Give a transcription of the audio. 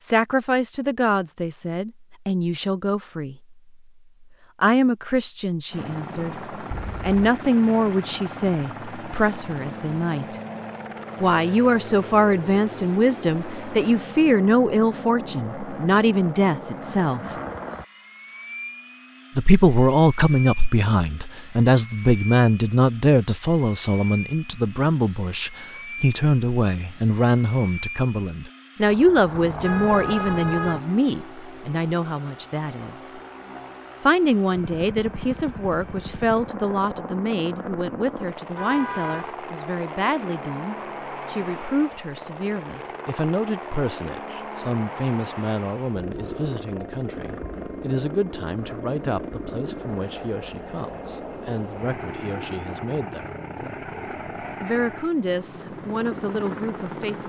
"Sacrifice to the gods," they said, "and you shall go free." "I am a Christian," she answered, and nothing more would she say, press her as they might. "Why, you are so far advanced in wisdom that you fear no ill fortune, not even death itself." The people were all coming up behind, and as the big man did not dare to follow Solomon into the bramble bush, he turned away and ran home to Cumberland. "Now you love wisdom more even than you love me, and I know how much that is." Finding one day that a piece of work which fell to the lot of the maid who went with her to the wine cellar was very badly done, she reproved her severely. "If a noted personage, some famous man or woman, is visiting the country, it is a good time to write up the place from which he or she comes, and the record he or she has made there." Verecundus, one of the little group of faithful